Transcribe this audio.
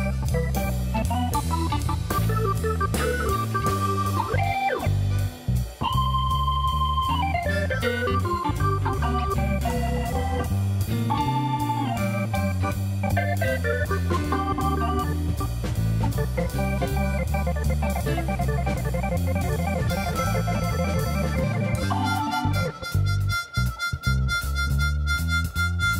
(no speech)